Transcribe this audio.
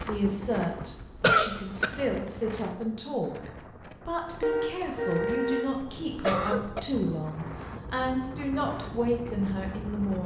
The assert that she can still sit up and talk. But be careful you do not keep her up too long, and do not waken her in the morning.